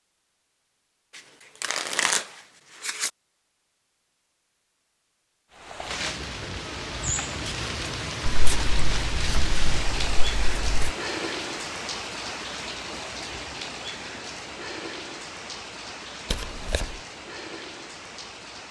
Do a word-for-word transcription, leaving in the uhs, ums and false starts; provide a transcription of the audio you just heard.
(no speech)